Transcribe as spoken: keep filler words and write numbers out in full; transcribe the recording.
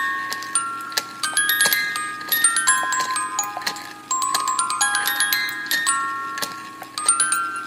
(no speech)